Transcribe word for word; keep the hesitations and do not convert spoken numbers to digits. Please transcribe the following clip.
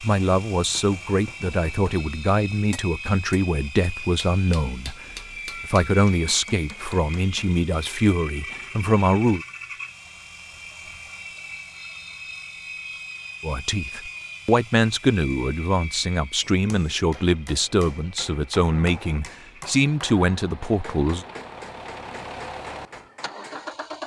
My love was so great that I thought it would guide me to a country where death was unknown. If I could only escape from Inchimida's fury and from our rule. Our teeth. White man's canoe, advancing upstream in the short-lived disturbance of its own making, seemed to enter the portals